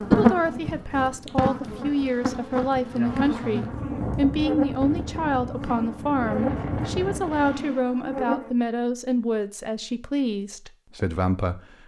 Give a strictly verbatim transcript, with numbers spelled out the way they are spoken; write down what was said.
Little Dorothy had passed all the few years of her life in the country, and being the only child upon the farm, she was allowed to roam about the meadows and woods as she pleased, said Vampa,